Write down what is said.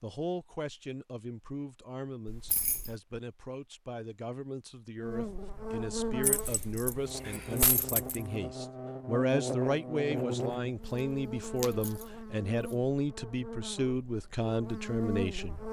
The whole question of improved armaments has been approached by the governments of the earth in a spirit of nervous and unreflecting haste, whereas the right way was lying plainly before them and had only to be pursued with calm determination.